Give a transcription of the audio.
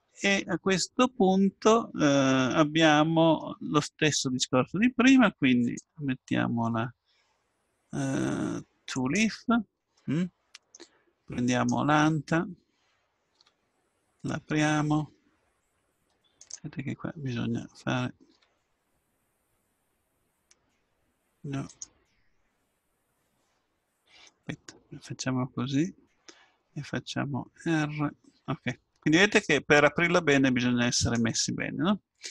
E a questo punto abbiamo lo stesso discorso di prima, quindi mettiamo la toolif, prendiamo l'anta, l'apriamo, vedete che qua bisogna fare, no, aspetta, facciamo così e facciamo R, ok. Quindi vedete che per aprirla bene bisogna essere messi bene, no?